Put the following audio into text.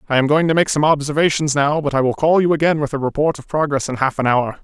I am going to make some observations now, but I will call you again with a report of progress in half an hour.